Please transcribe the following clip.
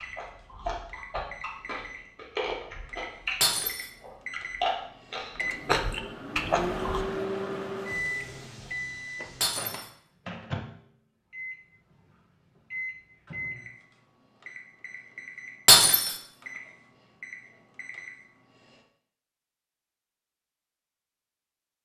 (no speech)